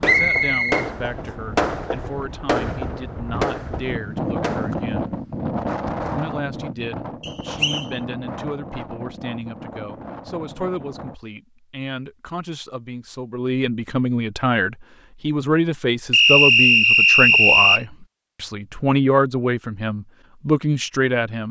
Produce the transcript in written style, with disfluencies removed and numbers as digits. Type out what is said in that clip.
sat down with his back to her, and for a time he did not dare to look at her again. When at last he did, she, Bindon, and 2 other people were standing up to go, so his toilet was complete, and, conscious of being soberly and becomingly attired, he was ready to face his fellow beings with a tranquil eye. 20 yards away from him, looking straight at him,